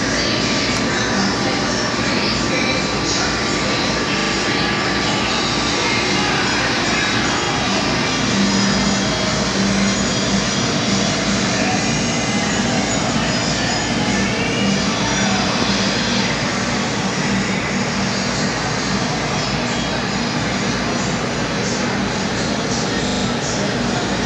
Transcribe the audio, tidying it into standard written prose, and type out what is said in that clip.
(no speech)